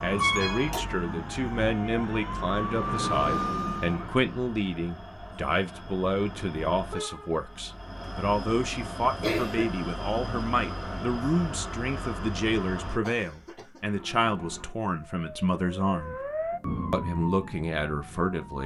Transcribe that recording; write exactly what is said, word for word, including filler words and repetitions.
As they reached her, the two men nimbly climbed up the side, and Quentin, leading, dived below to the Office of Works. But although she fought for her baby with all her might, the rude strength of the jailers prevailed, and the child was torn from its mother's arm. But him looking at her furtively.